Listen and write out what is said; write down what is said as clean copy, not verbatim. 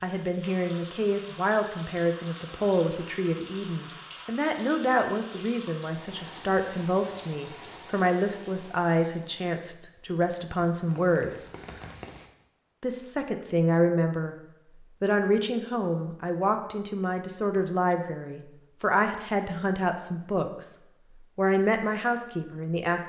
I had been hearing McKay's wild comparison of the pole with the tree of Eden, and that no doubt was the reason why such a start convulsed me, for my listless eyes had chanced to rest upon some words. This second thing I remember, that on reaching home I walked into my disordered library, for I had had to hunt out some books, where I met my housekeeper in the act